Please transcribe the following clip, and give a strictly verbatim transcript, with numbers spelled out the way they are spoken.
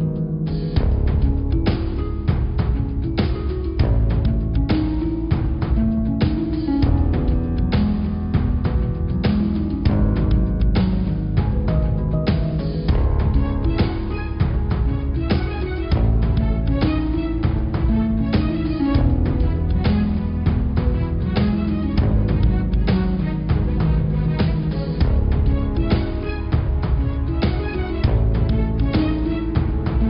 (no speech)